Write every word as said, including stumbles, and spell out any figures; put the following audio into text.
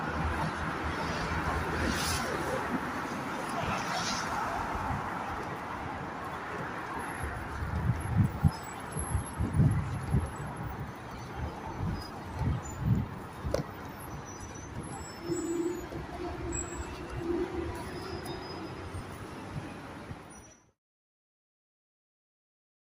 (no speech)